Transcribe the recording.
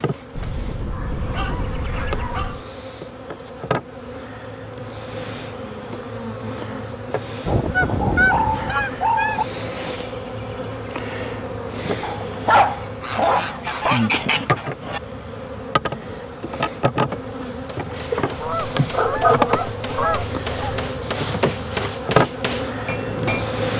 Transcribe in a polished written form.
(no speech)